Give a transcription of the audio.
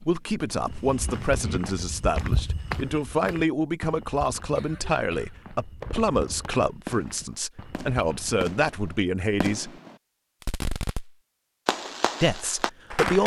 We'll keep it up once the precedent is established, until finally it will become a class club entirely. A plumbers club, for instance. And how absurd that would be in Hades. Deaths. But the